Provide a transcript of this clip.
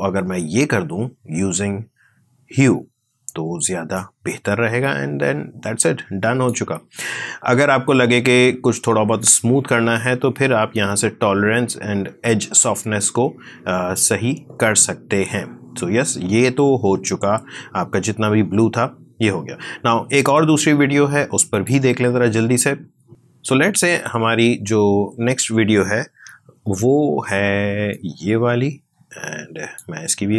अगर मैं ये कर दूं यूजिंग ह्यू तो ज़्यादा बेहतर रहेगा। And then that's it, done हो चुका। अगर आपको लगे कि कुछ थोड़ा बहुत स्मूथ करना है तो फिर आप यहाँ से टॉलरेंस एंड एज सॉफ्टनेस को सही कर सकते हैं। सो यस, ये तो हो चुका, आपका जितना भी ब्लू था ये हो गया। नाउ एक और दूसरी वीडियो है, उस पर भी देख लें ज़रा जल्दी से। सो लेट्स से हमारी जो नेक्स्ट वीडियो है वो है ये वाली, एंड मैं इसकी भी